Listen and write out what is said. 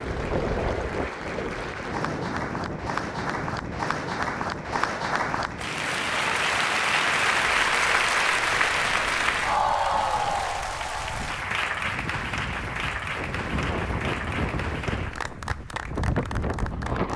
(no speech)